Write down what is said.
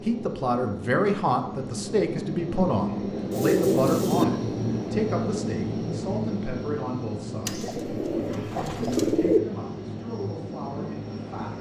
Heat the platter very hot that the steak is to be put on. Lay the butter on it. Take up the steak, salt and pepper it on both sides. Take them out.